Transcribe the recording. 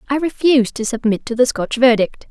I refused to submit to the Scotch verdict.